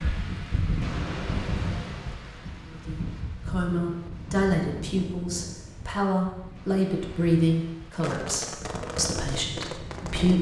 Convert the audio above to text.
Coma, dilated pupils, pallor, laboured breathing, collapse. Was the patient.